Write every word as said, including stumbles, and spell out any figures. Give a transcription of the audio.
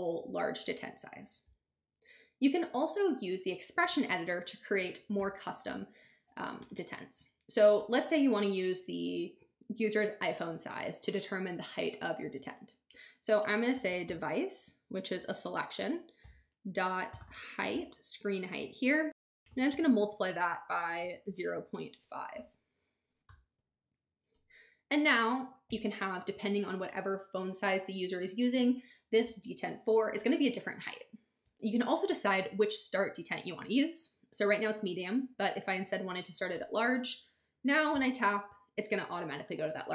large to tent size. You can also use the expression editor to create more custom um, detents. So let's say you want to use the user's iPhone size to determine the height of your detent. So I'm going to say device, which is a selection, dot height, screen height here. And I'm just going to multiply that by zero point five. And now you can have, depending on whatever phone size the user is using, this detent for is going to be a different height. You can also decide which start detent you want to use. So right now it's medium, but if I instead wanted to start it at large, now when I tap, it's going to automatically go to that large.